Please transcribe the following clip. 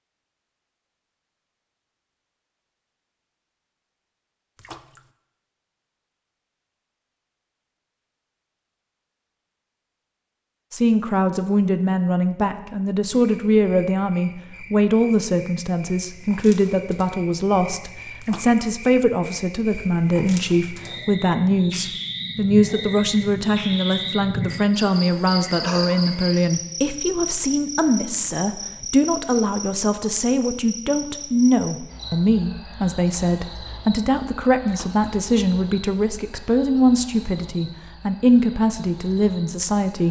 Seeing crowds of wounded men running back and the disordered rear of the army, weighed all the circumstances, concluded that the battle was lost, and sent his favourite officer to the commander-in-chief with that news. The news that the Russians were attacking the left flank of the French army aroused that horror in Napoleon. "If you have seen amiss, sir, do not allow yourself to say what you don't know." Or me, as they said, and to doubt the correctness of that decision would be to risk exposing one's stupidity and incapacity to live in society.